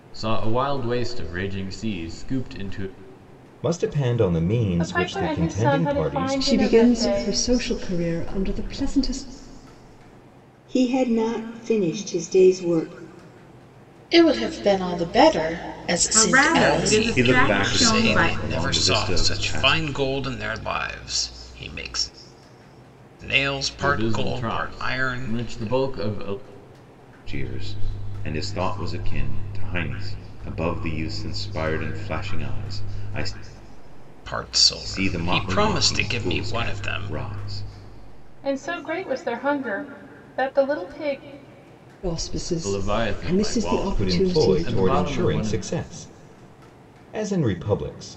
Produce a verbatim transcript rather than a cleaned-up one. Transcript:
saw a wild waste of raging seas scooped into... Must depend on the means which the contending parties... She begins her social career under the pleasantest... He had not finished his day's work. It would have been all the better, as it seemed as he looked back to say, I never saw such fine gold in their lives. He makes nails, part gold, part iron, in which the bulk of Jeers, and his thought was akin to Heine's. Above the youth's inspired and flashing eyes, I part silver. See the he promised to give me one of them. Rise. And so great was their hunger that the little pig auspices and misses the opportunity toward ensuring success. As in republics,